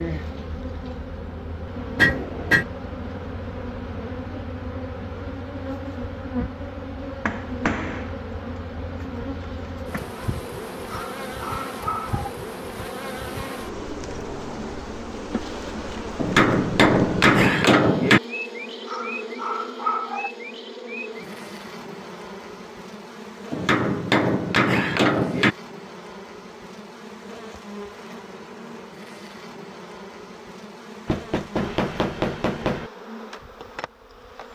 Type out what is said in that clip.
(no speech)